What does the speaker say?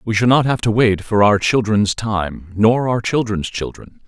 We shall not have to wait for our children's time, nor our children's children.